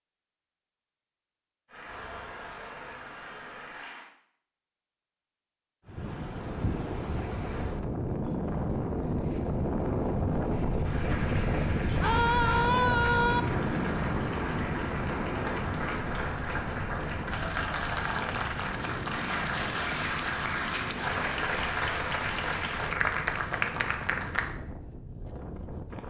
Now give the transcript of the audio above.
(no speech)